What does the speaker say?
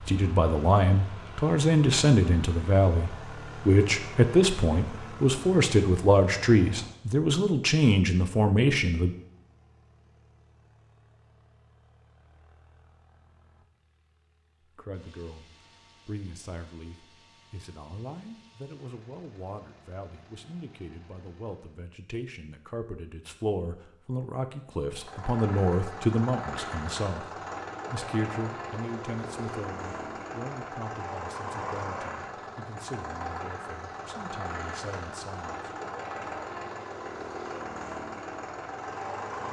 Defeated by the lion, Tarzan descended into the valley, which, at this point, was forested with large trees. There was little change in the formation of the cried the girl, breathing a sigh of relief. Is it our line? That it was a well-watered valley was indicated by the wealth of vegetation that carpeted its floor from the rocky cliffs upon the north to the mountains on the south. Miss Kircher and Lieutenant Smith were only prompted by a sense of gratitude and considering their welfare for some time in silent silence.